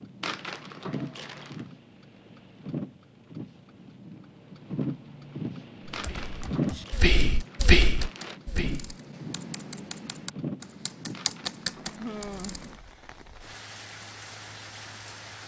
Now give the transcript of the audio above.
V.